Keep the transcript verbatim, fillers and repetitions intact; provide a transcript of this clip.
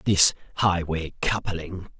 this highway coupling